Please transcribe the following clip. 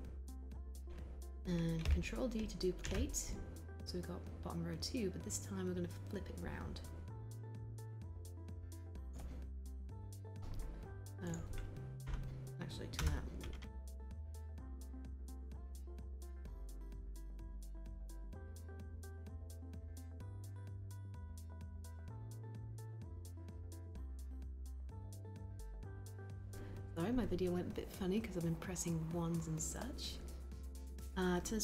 And Control D to duplicate. So we've got bottom row 2, but this time we're going to flip it round. Oh, actually to that. Sorry, my video went a bit funny because I've been pressing 1s and such. To